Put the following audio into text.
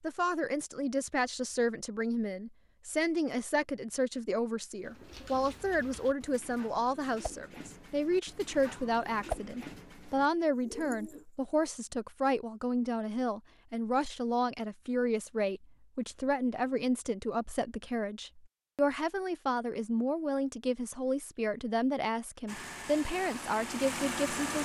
The father instantly dispatched a servant to bring him in, sending a second in search of the overseer, while a third was ordered to assemble all the house servants. They reached the church without accident, but on their return, the horses took fright while going down a hill and rushed along at a furious rate, which threatened every instant to upset the carriage. Your heavenly Father is more willing to give his Holy Spirit to them that ask him than parents are to give good gifts and